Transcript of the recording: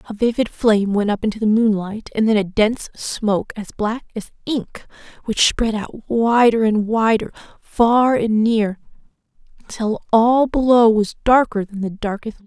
A vivid flame went up into the moonlight, and then a dense smoke as black as ink, which spread out wider and wider, far and near, until all below was darker than the darkest